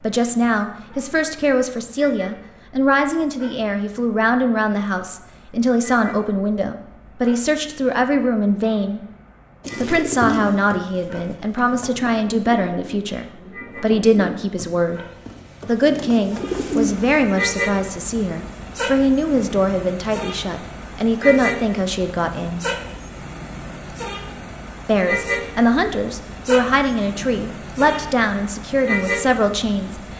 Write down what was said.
But just now his first care was for Celia, and rising into the air he flew round and round the house until he saw an open window. But he searched through every room in vain. The prince saw how naughty he had been and promised to try and do better in the future. But he did not keep his word. The good king was very much surprised to see her, for he knew his door had been tightly shut, and he could not think how she had got in. Bears and the hunters, who were hiding in a tree, leapt down and secured him with several chains,